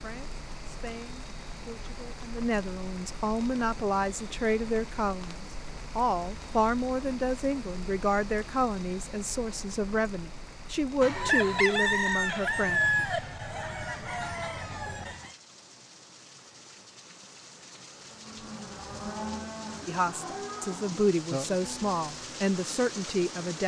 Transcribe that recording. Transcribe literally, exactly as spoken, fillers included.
France, Spain, Portugal, and the Netherlands all monopolize the trade of their colonies. All, far more than does England, regard their colonies as sources of revenue. She would, too, be living among her friends. Hostile, as the booty was so small, and the certainty of a